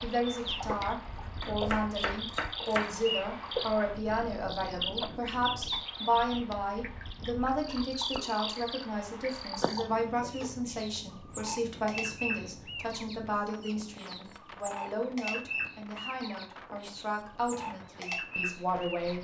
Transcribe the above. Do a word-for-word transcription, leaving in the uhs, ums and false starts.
If there is a guitar, or mandolin, or zither, or a piano available, perhaps by and by, the mother can teach the child to recognize the difference in the vibratory sensation perceived by his fingers touching the body of the instrument. When a low note and a high note are struck alternately, these waterways